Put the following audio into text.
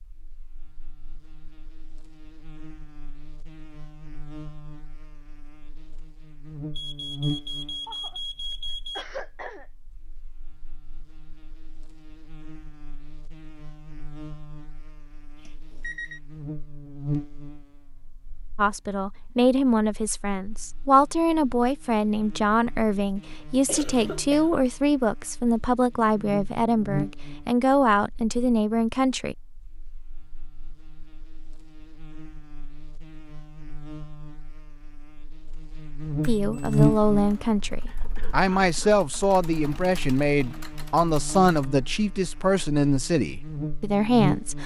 Hospital made him one of his friends. Walter and a boyfriend named John Irving used to take 2 or 3 books from the public library of Edinburgh and go out into the neighboring country. View of the lowland country. I myself saw the impression made on the son of the chiefest person in the city. Their hands